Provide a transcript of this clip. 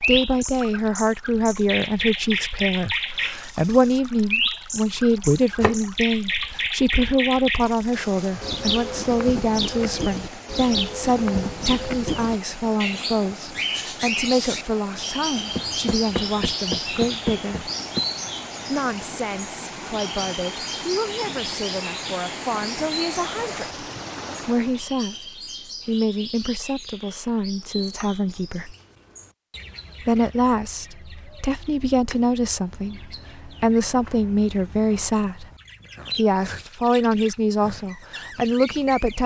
Day by day, her heart grew heavier and her cheeks paler. And one evening, when she had waited for him in vain, she put her water pot on her shoulder and went slowly down to the spring. Then, suddenly, Daphne's eyes fell on the clothes, and to make up for lost time, she began to wash them with great vigor. "Nonsense!" cried Barbaik. "He will never save enough for a farm till he is 100. Where he sat, he made an imperceptible sign to the tavern keeper. Then at last, Daphne began to notice something, and the something made her very sad. He asked, falling on his knees also, and looking up at